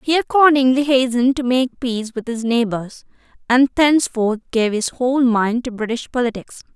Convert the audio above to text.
He accordingly hastened to make peace with his neighbours, and thenceforth gave his whole mind to British politics.